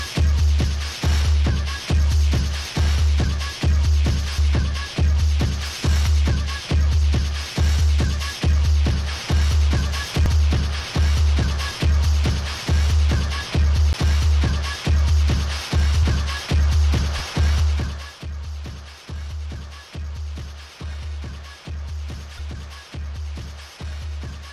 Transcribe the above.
(no speech)